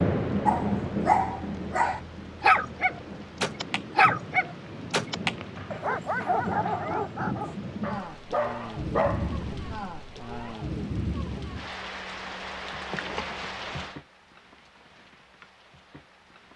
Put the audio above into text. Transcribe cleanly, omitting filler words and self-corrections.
(no speech)